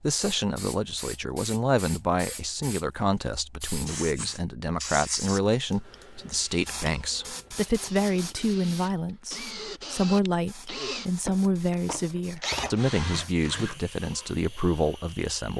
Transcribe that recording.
This session of the legislature was enlivened by a singular contest between the Whigs and Democrats in relation to the state banks. The fits varied, too, in violence. Some were light, and some were very severe. Submitting his views with diffidence to the approval of the Assembly.